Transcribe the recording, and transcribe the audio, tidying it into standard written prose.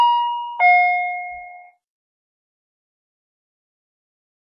(no speech)